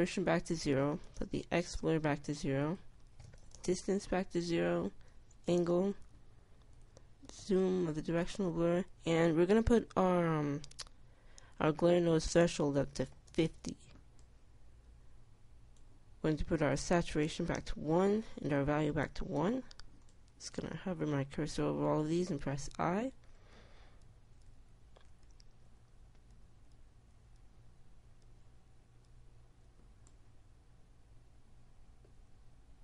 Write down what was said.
Motion back to 0. Put the X blur back to 0. Distance back to 0. Angle. Zoom of the directional blur. And we're gonna put our glare nose threshold up to 50. We're going to put our saturation back to 1 and our value back to 1. Just going to hover my cursor over all of these and press I.